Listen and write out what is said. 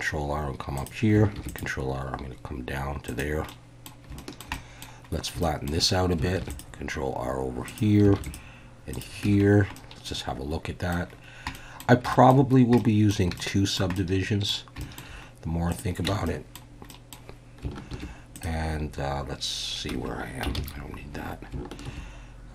Control R will come up here. Control R, I'm going to come down to there. Let's flatten this out a bit. Control R over here and here. Let's just have a look at that. I probably will be using 2 subdivisions the more I think about it. And let's see where I am. I don't need that.